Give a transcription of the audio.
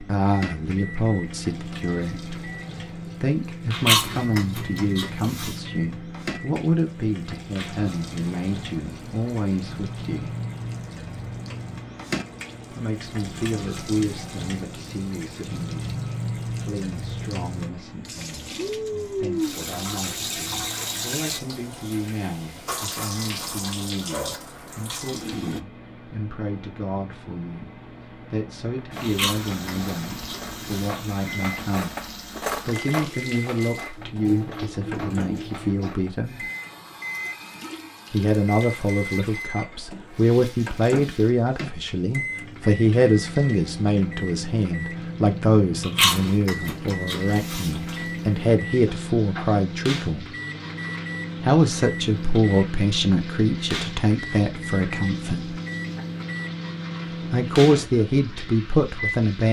Leopold, said the Curate. Think if my coming to you comforts you, what would it be to have him who made you always with you? It makes me feel it's worse than ever to see you sitting there, clean, strong, innocent things that I might do. All I can do for you now is only to near you, and talk to you, and pray to God for you, that so to be around for what light may come. Does anything ever look to you as if it would make you feel better? He had another full of little cups, wherewith he played very artificially, for he had his fingers made to his hand, like those of Minerva or Arachne, and had heretofore cried treacle. How was such a poor, passionate creature to take that for a comfort? I caused their head to be put within a bag